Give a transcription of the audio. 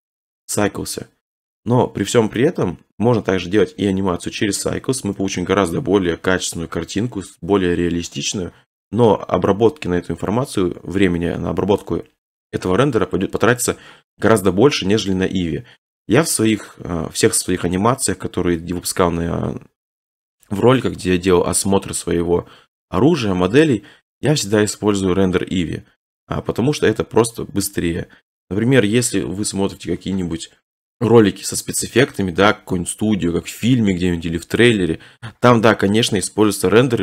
Cycles. Но при всем при этом можно также делать и анимацию через Cycles. Мы получим гораздо более качественную картинку, более реалистичную. Но обработки на эту информацию, времени на обработку этого рендера потратится гораздо больше, нежели на Eevee. Я в всех своих анимациях, которые выпускал в роликах, где я делал осмотр своего оружия, моделей, я всегда использую рендер Eevee, потому что это просто быстрее. Например, если вы смотрите какие-нибудь ролики со спецэффектами, да, какую-нибудь студию, как в фильме где-нибудь или в трейлере, там, да, конечно, используются рендеры